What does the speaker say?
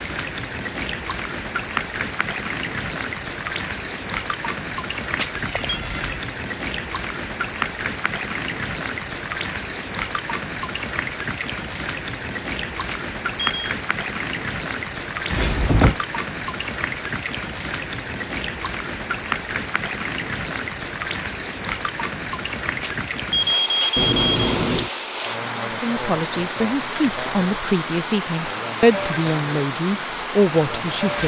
Apologies for his feet on the previous evening. Said to the young lady, or what was she saying?